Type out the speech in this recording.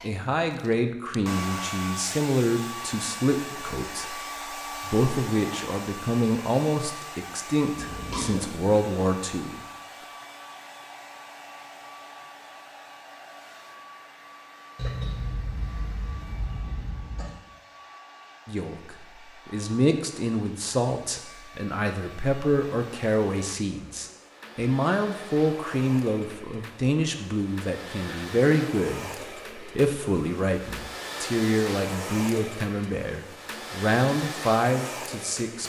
a high-grade cream cheese similar to Slipcote, both of which are becoming almost extinct since World War II. Yolk is mixed in with salt and either pepper or caraway seeds. A mild full cream loaf of Danish blue that can be very good if fully ripened. Interior like Brie or Camembert. Round 5 to 6